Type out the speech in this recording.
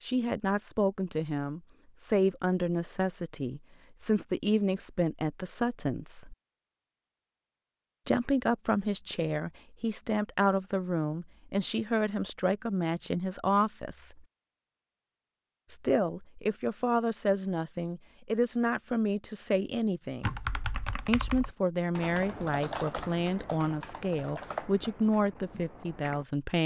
She had not spoken to him, save under necessity, since the evening spent at the Suttons. Jumping up from his chair, he stamped out of the room, and she heard him strike a match in his office. "Still, if your father says nothing, it is not for me to say anything." Arrangements for their married life were planned on a scale which ignored the £50,000.